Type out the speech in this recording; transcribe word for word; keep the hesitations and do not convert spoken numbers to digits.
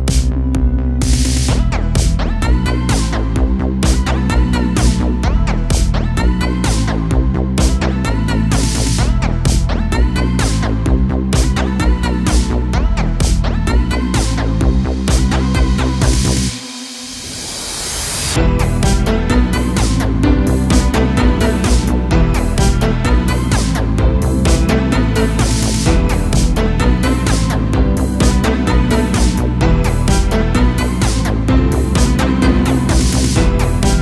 (no speech)